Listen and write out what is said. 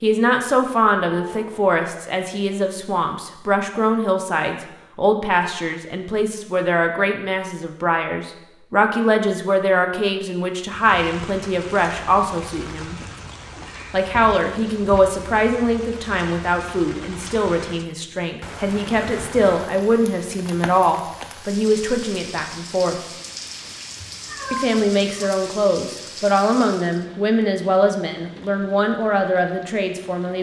He is not so fond of the thick forests as he is of swamps, brush-grown hillsides, old pastures, and places where there are great masses of briars. Rocky ledges where there are caves in which to hide and plenty of brush also suit him. Like Howler, he can go a surprising length of time without food and still retain his strength. Had he kept it still, I wouldn't have seen him at all, but he was twitching it back and forth. Every family makes their own clothes, but all among them, women as well as men, learn one or other of the trades formerly